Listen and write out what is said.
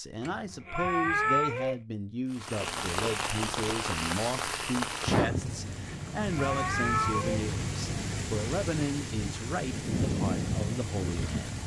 and I suppose they had been used up for lead pencils and moth-toothed chests and relics and souvenirs, for Lebanon is right in the heart of the Holy Land.